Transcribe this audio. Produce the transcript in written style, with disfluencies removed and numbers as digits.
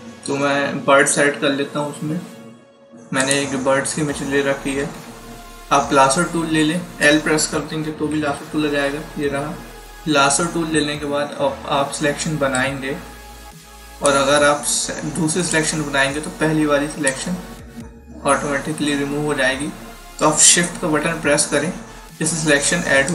तो मैं birds add कर लेता हूँ उसमें। मैंने एक बर्ड्स की इमेज ले रखी है। आप लासर टूल ले लें, L प्रेस कर देंगे तो भी लासर टूल आ जाएगा। ये रहा लासर टूल लेने के बाद आप सिलेक्शन बनाएंगे, और अगर आप दूसरी सिलेक्शन बनाएंगे तो पहली वाली सिलेक्शन ऑटोमेटिकली रिमूव हो जाएगी। तो आप शिफ्ट का बटन प्रेस करें, इससे सिलेक्शन ऐड